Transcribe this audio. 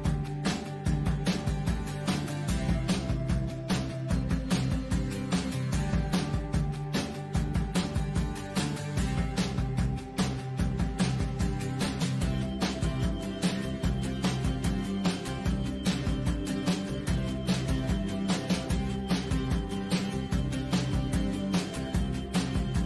(no speech)